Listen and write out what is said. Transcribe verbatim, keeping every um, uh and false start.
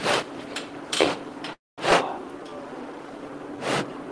(no speech)